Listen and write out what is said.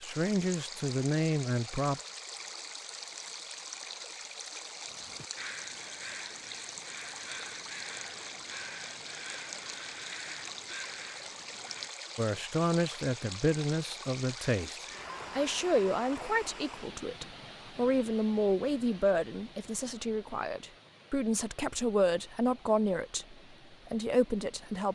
Strangers to the name and prop. Were astonished at the bitterness of the taste. I assure you I am quite equal to it, or even a more weighty burden if necessity required. Prudence had kept her word and not gone near it, and he opened it and helped